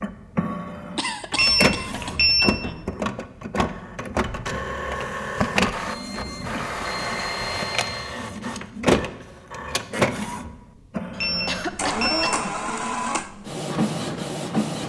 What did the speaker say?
(no speech)